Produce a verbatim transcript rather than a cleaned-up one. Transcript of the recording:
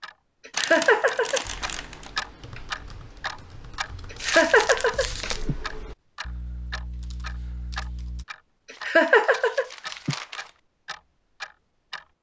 (no speech)